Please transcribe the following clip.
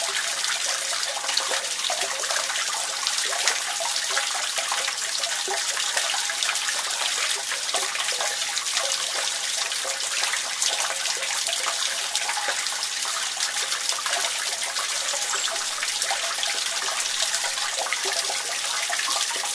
(no speech)